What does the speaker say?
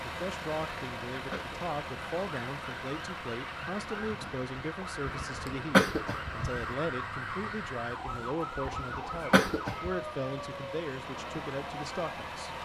The fresh rock being delivered at the top would fall down from plate to plate, constantly exposing different surfaces to the heat, until it let it completely dried in the lower portion of the tower, where it fell into conveyors which took it out to the stockhouse.